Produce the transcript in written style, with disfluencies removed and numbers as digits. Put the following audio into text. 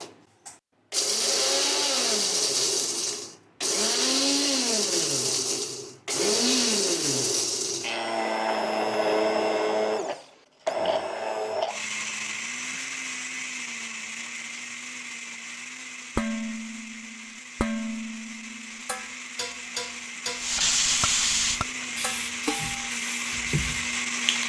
(no speech)